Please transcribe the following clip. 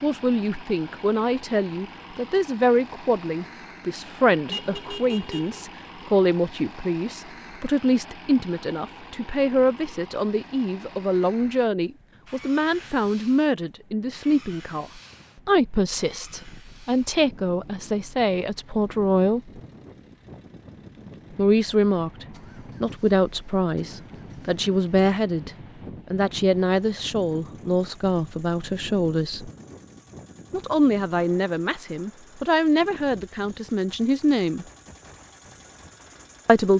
What will you think when I tell you that this very Quadling, this friend, acquaintance, call him what you please, but at least intimate enough to pay her a visit on the eve of a long journey, was the man found murdered in the sleeping car?" "I persist. Anteco, as they say at Port Royal," Maurice remarked, not without surprise, that she was bareheaded, and that she had neither shawl nor scarf about her shoulders. "Not only have I never met him, but I have never heard the Countess mention his name." "Excitable